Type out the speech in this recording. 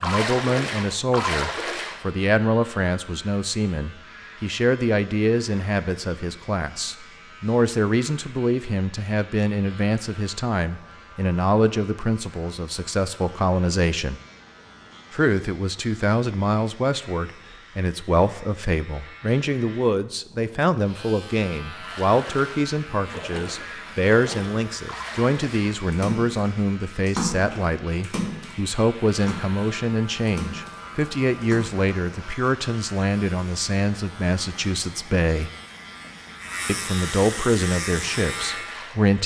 a nobleman and a soldier, for the Admiral of France was no seaman, he shared the ideas and habits of his class, nor is there reason to believe him to have been in advance of his time in a knowledge of the principles of successful colonization. Truth, it was 2,000 miles westward, and its wealth of fable. Ranging the woods, they found them full of game, wild turkeys and partridges, bears and lynxes. Joined to these were numbers on whom the faith sat lightly, whose hope was in commotion and change. 58 years later, the Puritans landed on the sands of Massachusetts Bay. From the dull prison of their ships, were